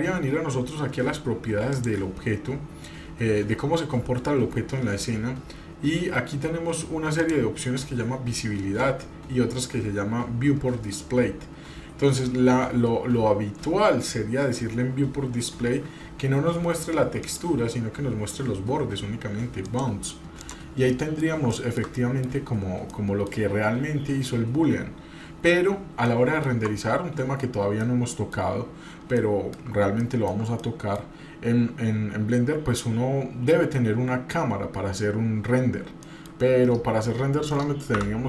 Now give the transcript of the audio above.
a venir a nosotros aquí a las propiedades del objeto, de cómo se comporta el objeto en la escena, y aquí tenemos una serie de opciones que se llama visibilidad y otras que se llama viewport display. Entonces lo habitual sería decirle en viewport display que no nos muestre la textura, sino que nos muestre los bordes únicamente, bounds, y ahí tendríamos efectivamente como lo que realmente hizo el boolean. Pero a la hora de renderizar, un tema que todavía no hemos tocado, pero realmente lo vamos a tocar en Blender, pues uno debe tener una cámara para hacer un render. Pero para hacer render solamente